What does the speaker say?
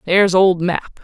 There's old Map.